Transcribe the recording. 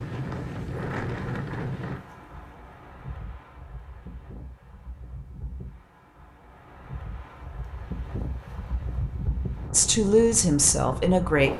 To lose himself in a great